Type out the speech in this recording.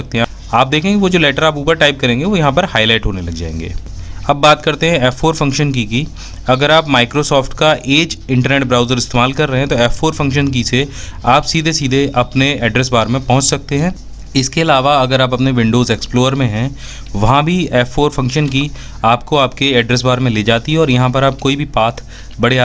सकते हैं। आप देखेंगे वो जो लेटर आप ऊपर टाइप करेंगे वो यहाँ पर हाईलाइट होने लग जाएंगे। अब बात करते हैं F4 फंक्शन की अगर आप माइक्रोसॉफ्ट का एज इंटरनेट ब्राउज़र इस्तेमाल कर रहे हैं तो F4 फंक्शन की से आप सीधे अपने एड्रेस बार में पहुंच सकते हैं। इसके अलावा अगर आप अपने विंडोज़ एक्सप्लोरर में हैं वहाँ भी F4 फंक्शन की आपको आपके एड्रेस बार में ले जाती है और यहाँ पर आप कोई भी पाथ बड़े